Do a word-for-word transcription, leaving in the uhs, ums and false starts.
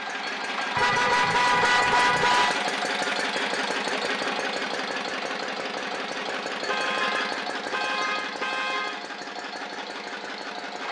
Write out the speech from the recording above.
(no speech)